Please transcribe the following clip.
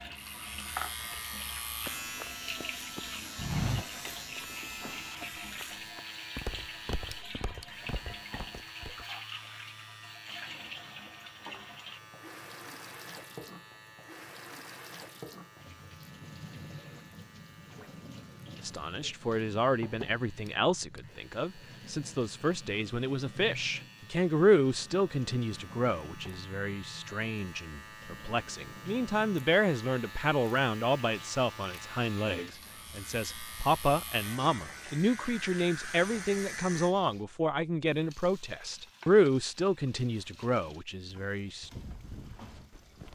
Astonished, for it has already been everything else it could think of since those first days when it was a fish. The kangaroo still continues to grow, which is very strange and perplexing. Meantime, the bear has learned to paddle around all by itself on its hind legs and says Papa and Mama. The new creature names everything that comes along before I can get into protest. The kangaroo still continues to grow, which is very